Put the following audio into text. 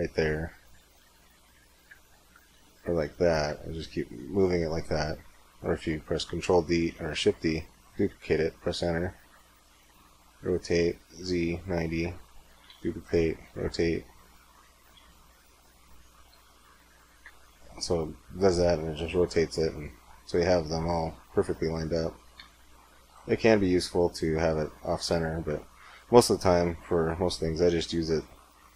right there, or like that, and just keep moving it like that. Or if you press Control D or Shift D, duplicate it, press Enter, rotate Z 90, duplicate, rotate. So it does that, and it just rotates it, and so you have them all perfectly lined up. It can be useful to have it off center, but most of the time, for most things, I just use it